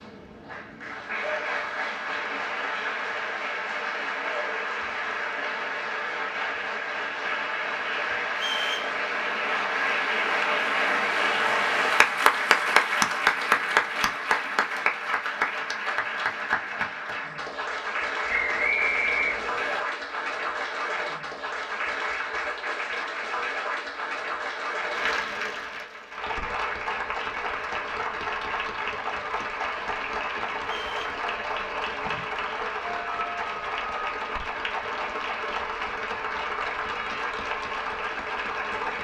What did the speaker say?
(no speech)